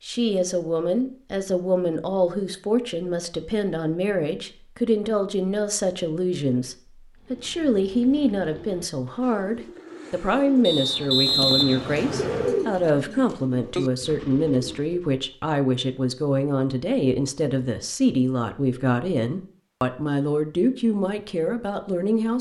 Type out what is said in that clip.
She, as a woman all whose fortune must depend on marriage, could indulge in no such illusions. But surely he need not have been so hard. The Prime Minister, we call him, Your Grace, out of compliment to a certain ministry, which I wish it was going on today instead of the seedy lot we've got in. But, my Lord Duke, you might care about learning how